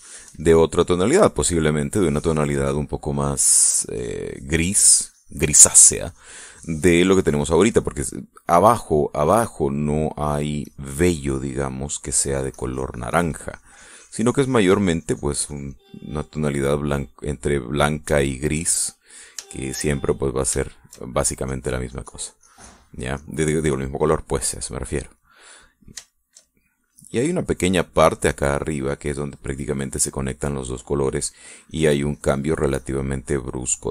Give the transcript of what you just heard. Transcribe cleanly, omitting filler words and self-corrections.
de otra tonalidad, posiblemente de una tonalidad un poco más grisácea de lo que tenemos ahorita, porque abajo no hay vello, digamos, que sea de color naranja, sino que es mayormente pues una tonalidad entre blanca y gris, que siempre pues va a ser básicamente la misma cosa, ¿ya? Digo el mismo color, pues a eso me refiero. Y hay una pequeña parte acá arriba que es donde prácticamente se conectan los dos colores y hay un cambio relativamente brusco